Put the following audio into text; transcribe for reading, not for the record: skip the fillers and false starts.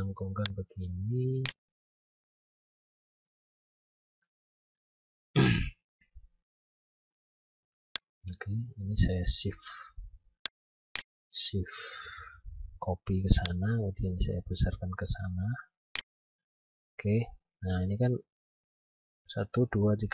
Lengkungkan begini. Oke, ini saya shift copy ke sana, kemudian saya besarkan ke sana. Oke, nah ini kan 1, 2, 3,